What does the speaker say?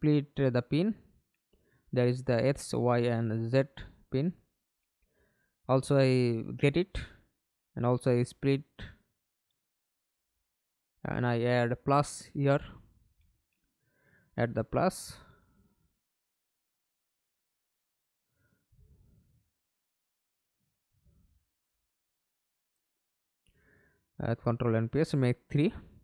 split the pin. There is the X, Y and Z pin. Also I get it, and also I split and I add plus here. Add the plus. Control and paste, make 3.